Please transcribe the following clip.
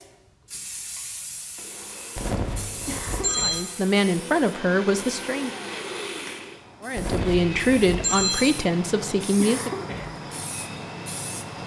The man in front of her was the stranger, warrantably intruded on pretense of seeking music.